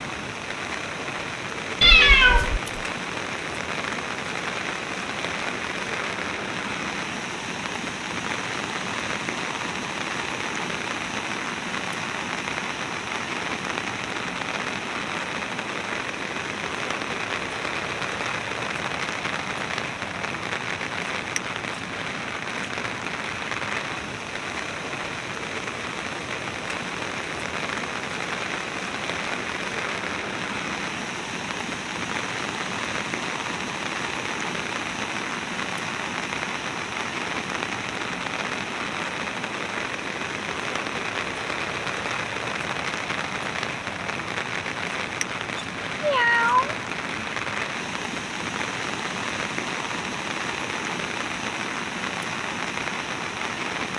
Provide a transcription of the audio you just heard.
(no speech)